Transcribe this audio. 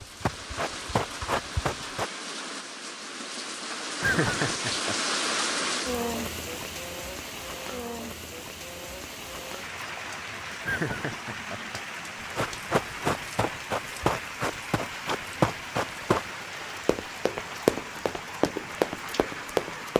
(no speech)